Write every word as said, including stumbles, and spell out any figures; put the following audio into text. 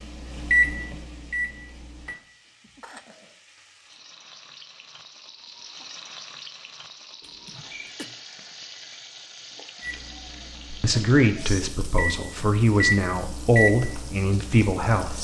Agreed to his proposal, for he was now old and in feeble health.